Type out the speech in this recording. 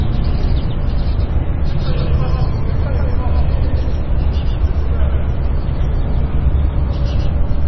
(no speech)